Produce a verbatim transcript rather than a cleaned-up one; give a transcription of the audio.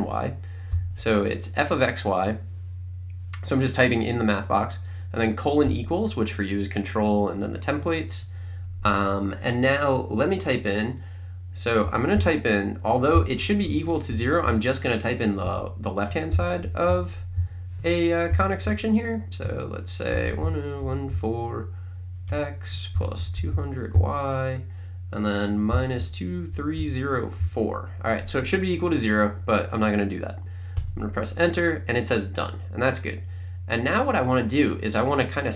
y. So it's f of xy. So I'm just typing in the math box, and then colon equals, which for you is control and then the templates. Um, and now let me type in, so I'm going to type in, although it should be equal to zero, I'm just going to type in the, the left-hand side of a uh, conic section here. So let's say one hundred fourteen x plus two hundred y, and then minus two thousand three hundred four. All right, so it should be equal to zero, but I'm not going to do that. I'm going to press enter, and it says done, and that's good. And now what I want to do is I want to kind of